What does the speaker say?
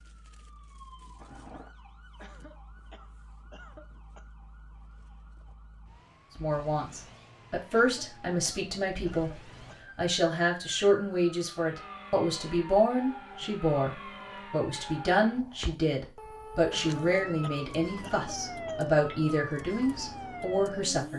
More wants. At first, I must speak to my people. I shall have to shorten wages for it. What was to be borne, she bore. What was to be done, she did. But she rarely made any fuss about either her doings or her suffering.